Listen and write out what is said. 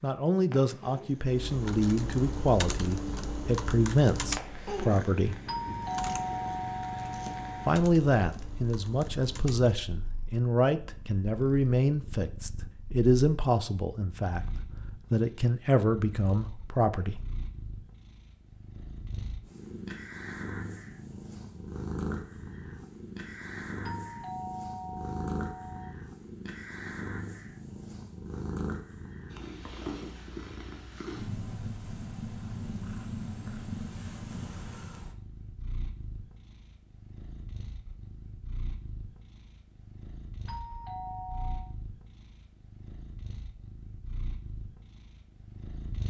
Not only does occupation lead to equality, it prevents property. Finally, that, inasmuch as possession in right can never remain fixed, it is impossible, in fact, that it can ever become property.